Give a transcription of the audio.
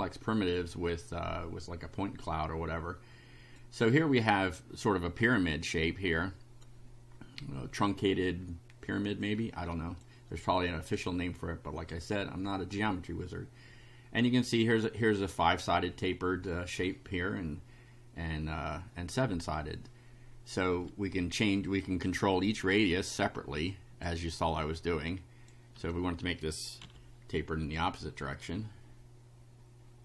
primitives with like a point cloud or whatever. So here we have sort of a pyramid shape here, truncated pyramid maybe, I don't know. There's probably an official name for it, but like I said, I'm not a geometry wizard. And you can see here's a 5-sided tapered shape here, and 7-sided. So we can control each radius separately, as you saw I was doing. So if we wanted to make this tapered in the opposite direction,